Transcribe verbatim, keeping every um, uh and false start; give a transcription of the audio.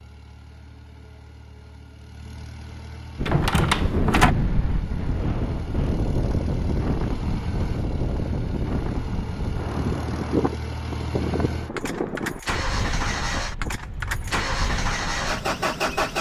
(no speech)